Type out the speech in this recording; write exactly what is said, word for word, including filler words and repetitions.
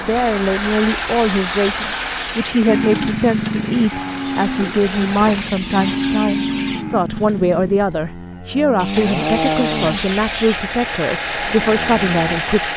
There lay nearly all his rations, which he had made pretence to eat, as he gave me mine from time to time. Start one way or the other. Hereafter you had better consult your natural protectors before starting out on quicksand.